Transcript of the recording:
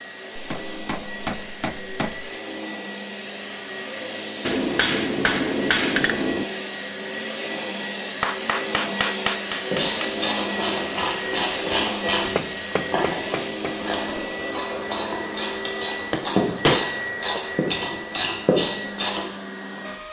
(no speech)